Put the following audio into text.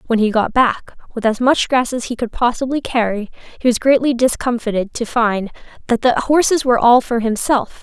When he got back, with as much grass as he could possibly carry, he was greatly discomfited to find that the horses were all for himself,